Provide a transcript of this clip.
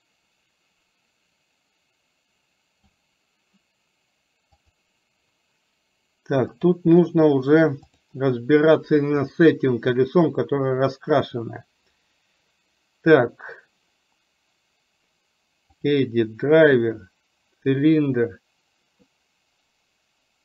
Так, тут нужно уже разбираться именно с этим колесом, которое раскрашено. Так, Edit, драйвер, цилиндр.